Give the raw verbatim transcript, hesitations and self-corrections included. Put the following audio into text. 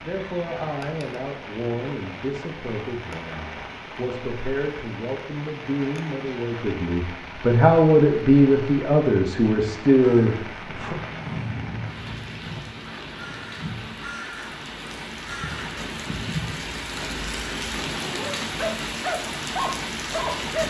Therefore I, without warning and disappointed now, was prepared to welcome the doom that awaited me. But how would it be with the others who were still...